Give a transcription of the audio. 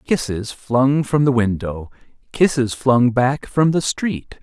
Kisses flung from the window, kisses flung back from the street.